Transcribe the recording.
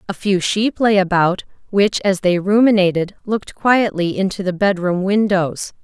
A few sheep lay about, which, as they ruminated, looked quietly into the bedroom windows.